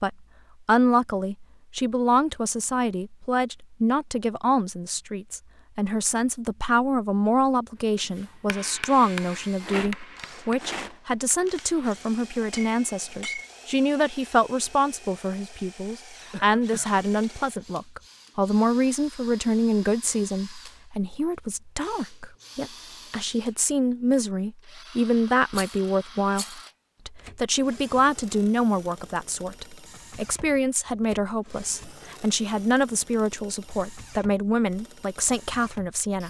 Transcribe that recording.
But, unluckily, she belonged to a society pledged not to give alms in the streets, and her sense of the power of a moral obligation was a strong notion of duty, which had descended to her from her Puritan ancestors. She knew that he felt responsible for his pupils, and this had an unpleasant look. All the more reason for returning in good season, and here it was dark. Yet, as she had seen misery, even that might be worthwhile. That she would be glad to do no more work of that sort. Experience had made her hopeless, and she had none of the spiritual support that made women like St. Catherine of Siena